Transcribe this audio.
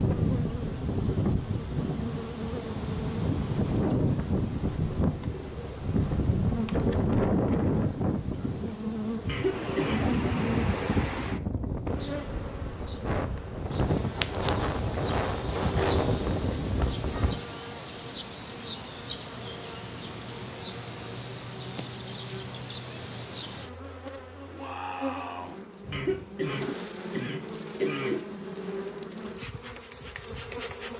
(no speech)